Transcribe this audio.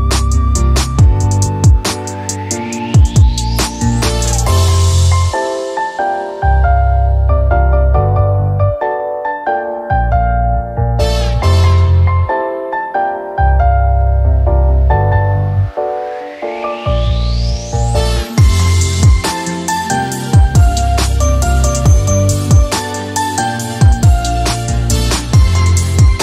(no speech)